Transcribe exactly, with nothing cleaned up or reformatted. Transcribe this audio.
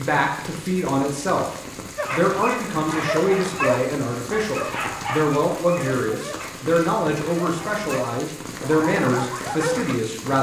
back to feed on itself. Their art becomes a showy display and artificial. Their wealth luxurious. Their knowledge over-specialized. Their manners fastidious rather